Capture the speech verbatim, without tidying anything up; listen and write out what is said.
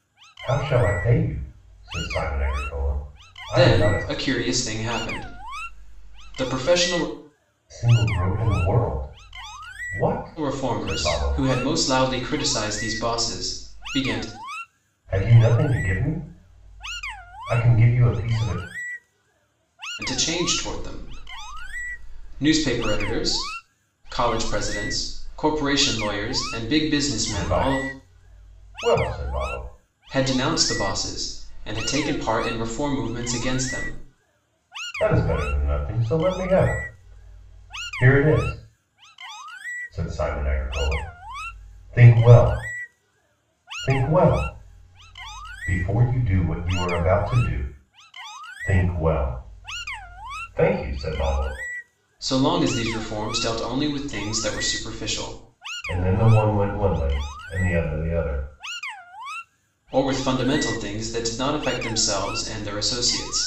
How shall I pay you? Said Simon Agricola. Then a curious thing happened. The professional single group in the world. What? Reformers, who had most loudly criticized these bosses, began to... Have you nothing to give me? I can give you a piece of it. And to change toward them. Newspaper editors, college presidents, corporation lawyers, and big businessmen all well, said Bob. had denounced the bosses and had taken part in reform movements against them. That is better than nothing, so let me have it. Here it is, said Simon Agricola. Think well. Think well. Before you do what you are about to do, think well. Thank you, said Bob. So long as these reforms dealt only with things that were superficial. And then the one went one way, and the other the other. Or with fundamental things that did not affect themselves and their associates.